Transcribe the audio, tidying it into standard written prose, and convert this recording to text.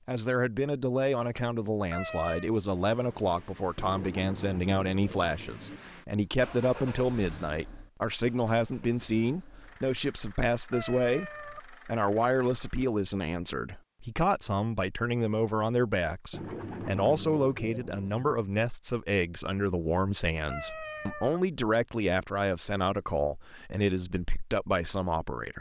As there had been a delay on account of the landslide, it was 11 o'clock before Tom began sending out any flashes, and he kept it up until midnight. Our signal hasn't been seen, no ships have passed this way, and our wireless appeal isn't answered. He caught some by turning them over on their backs, and also located a number of nests of eggs under the warm sands. Only directly after I have sent out a call, and it has been picked up by some operator.